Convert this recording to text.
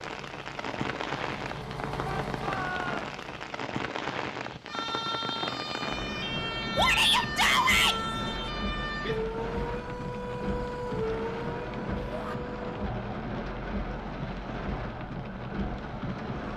What are you doing?